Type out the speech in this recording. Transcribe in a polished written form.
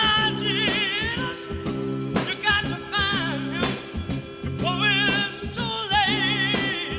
(no speech)